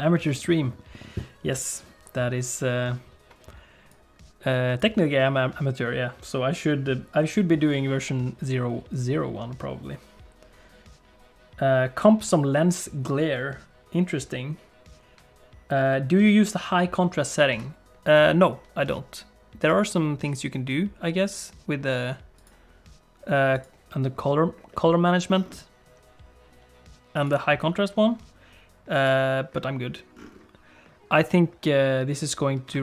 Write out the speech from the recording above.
Amateur stream. Yes, that is technically I'm amateur, yeah. So I should be doing version 0.01 probably. Comp some lens glare. Interesting. Do you use the high contrast setting? No, I don't. There are some things you can do, I guess, with the and the color management and the high contrast one, but I'm good. I think this is going to